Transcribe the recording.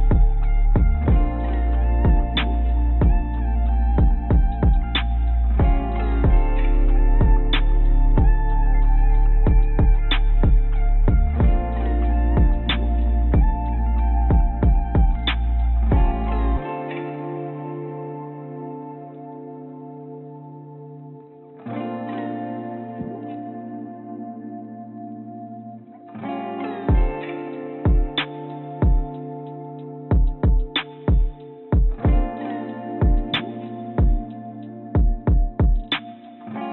(no speech)